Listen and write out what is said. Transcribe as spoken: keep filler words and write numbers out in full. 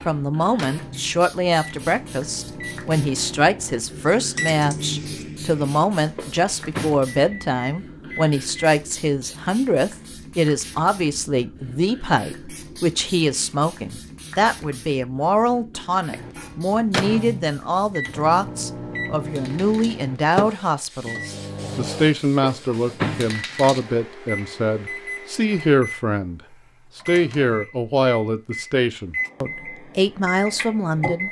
From the moment shortly after breakfast, when he strikes his first match, to the moment just before bedtime, when he strikes his hundredth, it is obviously the pipe which he is smoking. That would be a moral tonic, more needed than all the draughts of your newly endowed hospitals. The station master looked at him, thought a bit, and said, "See here, friend, stay here a while at the station." Eight miles from London,